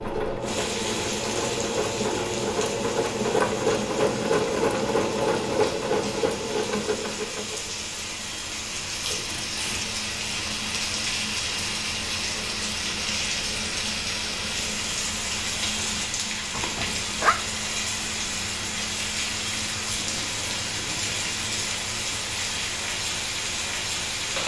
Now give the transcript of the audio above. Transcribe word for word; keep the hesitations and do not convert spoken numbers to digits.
(no speech)